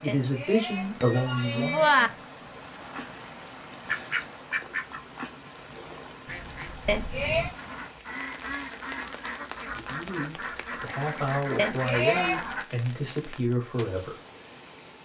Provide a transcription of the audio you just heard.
It is officially alarm one. Boa. The half hour will fly in and disappear forever.